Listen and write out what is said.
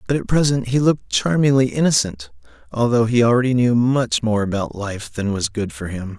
but at present he looked charmingly innocent, although he already knew much more about life than was good for him.